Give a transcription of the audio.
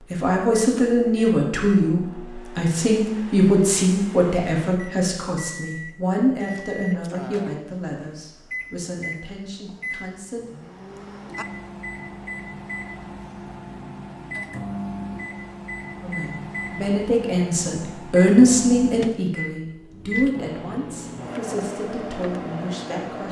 If I was a little nearer to you, I think you would see what the effort has cost me. One after another, he read the letters with an attention constant. Benedict answered, earnestly and eagerly. Do it at once, persisted the tall English question.